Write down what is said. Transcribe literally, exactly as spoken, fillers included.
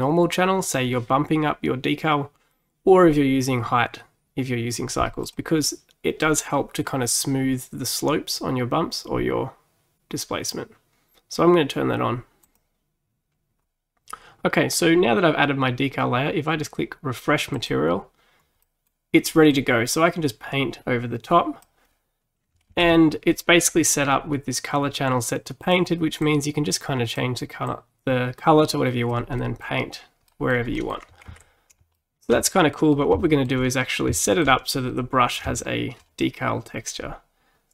normal channel, say you're bumping up your decal, or if you're using height, if you're using cycles, because it does help to kind of smooth the slopes on your bumps or your displacement. So I'm going to turn that on. Okay, so now that I've added my decal layer, if I just click refresh material, it's ready to go. So I can just paint over the top, and it's basically set up with this color channel set to painted, which means you can just kind of change the color, the color to whatever you want and then paint wherever you want. So that's kind of cool, but what we're going to do is actually set it up so that the brush has a decal texture.